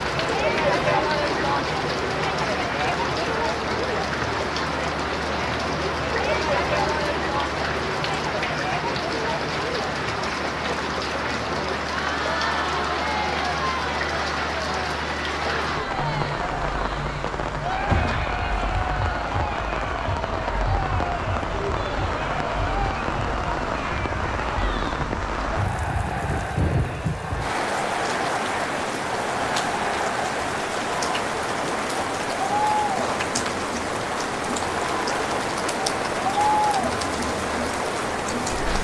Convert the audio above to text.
(no speech)